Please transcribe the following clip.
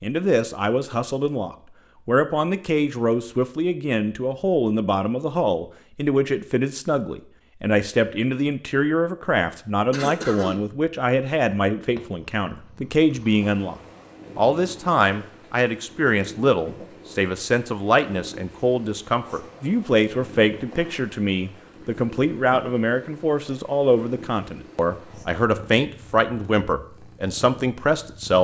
Into this I was hustled and locked, whereupon the cage rose swiftly again to a hole in the bottom of the hull, into which it fitted snugly, and I stepped into the interior of a craft not unlike the one with which I had had my fateful encounter, the cage being unlocked. All this time I had experienced little, save a sense of lightness and cold discomfort. Viewplates were faked to picture to me the complete rout of American forces all over the continent. I heard a faint, frightened whimper, and something pressed itself